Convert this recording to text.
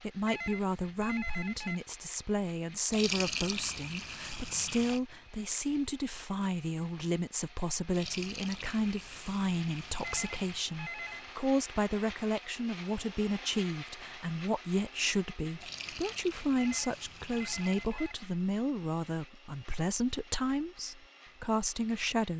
It might be rather rampant in its display and savour of boasting, but still they seemed to defy the old limits of possibility in a kind of fine intoxication, caused by the recollection of what had been achieved and what yet should be. Don't you find such close neighbourhood to the mill rather unpleasant at times?" Casting a shadow